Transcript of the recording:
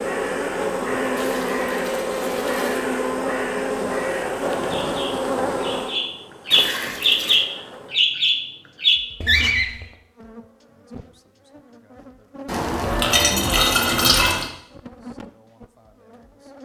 (no speech)